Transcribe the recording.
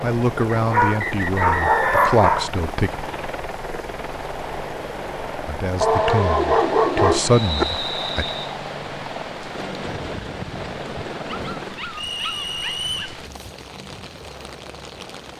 I look around the empty room, the clock still ticking. And as the tune, till suddenly